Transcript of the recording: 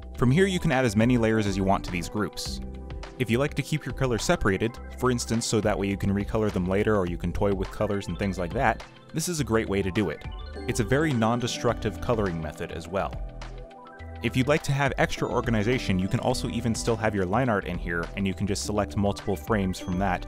From here you can add as many layers as you want to these groups. If you like to keep your colors separated, for instance so that way you can recolor them later or you can toy with colors and things like that, this is a great way to do it. It's a very non-destructive coloring method as well. If you'd like to have extra organization, you can also even still have your line art in here, and you can just select multiple frames from that